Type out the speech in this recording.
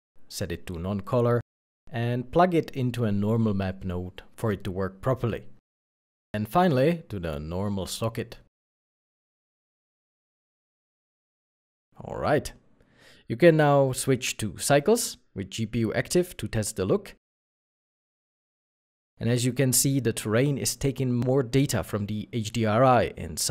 set it to non-color, and plug it into a normal map node for it to work properly. And finally, to the normal socket. Alright. You can now switch to cycles with GPU active to test the look. And as you can see, the terrain is taking more data from the HDRI inside.